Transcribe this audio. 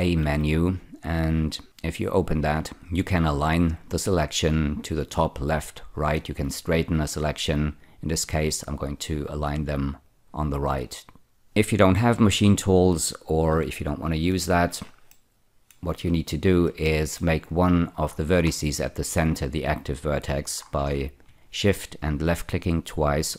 a menu, and if you open that, you can align the selection to the top, left, right. You can straighten a selection. In this case, I'm going to align them on the right. If you don't have machine tools, or if you don't want to use that, what you need to do is make one of the vertices at the center the active vertex by shift and left clicking twice